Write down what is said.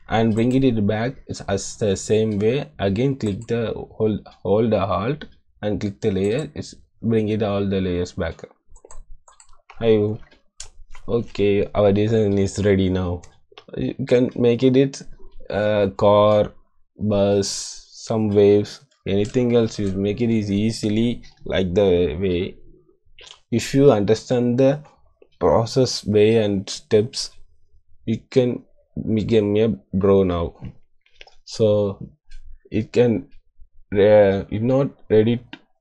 and bringing it back is as the same way. Again click the hold the Alt and click the layer. It's bring it all the layers back. Okay, our design is ready now. You can make it car, bus, some waves, anything else. You make it easily like the way. If you understand the process way and steps, you can become a pro now. So it can not ready